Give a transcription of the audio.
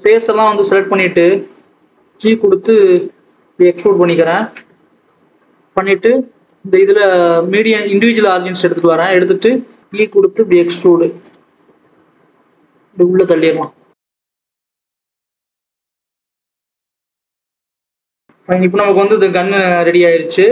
Face எல்லாம் வந்து select பண்ணிட்டு கீ கொடுத்து எக்ஸ்போர்ட் பண்ணிக்கிறேன். பண்ணிட்டு இந்த இதில் மீடியம் இண்டிவிஜுவல் ஆரிஜின்ஸ் எடுத்துகிட்டு வரேன். எடுத்துட்டு கீ கொடுத்து இப்படி எக்ஸ்ட்ரூடு இப்படி உள்ளே தள்ளிடலாம். ஃபைன், இப்போ நமக்கு வந்து இந்த கன்னு ரெடி ஆயிடுச்சு.